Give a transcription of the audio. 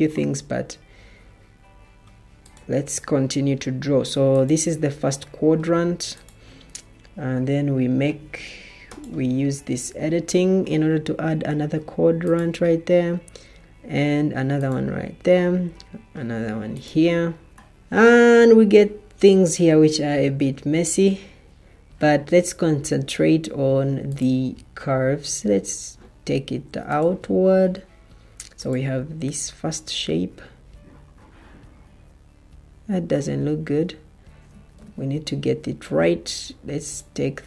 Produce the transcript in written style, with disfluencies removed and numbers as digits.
few things, but let's continue to draw. So this is the first quadrant, and then we use this editing in order to add another quadrant right there, and another one right there, another one here, and we get things here which are a bit messy, but let's concentrate on the curves. Let's take it outward. So we have this first shape that doesn't look good. We need to get it right. Let's take